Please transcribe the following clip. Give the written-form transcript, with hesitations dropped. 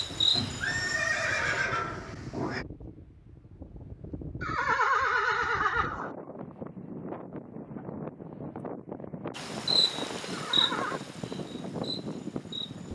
(no speech)